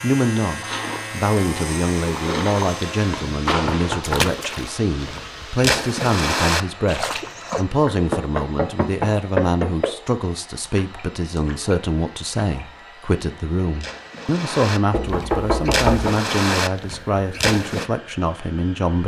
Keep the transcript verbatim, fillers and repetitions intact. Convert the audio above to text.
Newman Knox, bowing to the young lady more like a gentleman than the miserable wretch he seemed, placed his hand upon his breast, and pausing for a moment with the air of a man who struggles to speak but is uncertain what to say, quitted the room. I never saw him afterwards, but I sometimes imagine that I descry a faint reflection of him in John